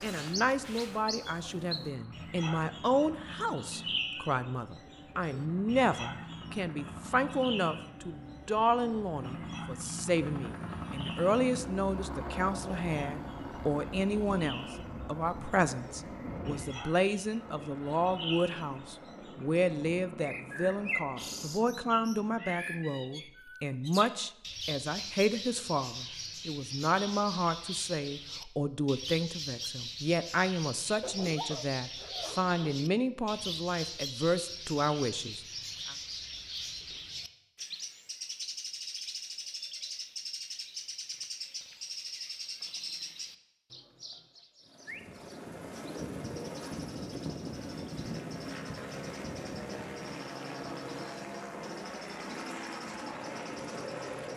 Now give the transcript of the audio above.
And a nice nobody I should have been. In my own house, cried Mother. I never can be thankful enough to darling Lorna for saving me. And the earliest notice the counselor had, or anyone else, of our presence was the blazing of the log-wood house where lived that villain Carl. The boy climbed on my back and rode, and much as I hated his father, it was not in my heart to say or do a thing to vex him. Yet I am of such nature that, find in many parts of life adverse to our wishes.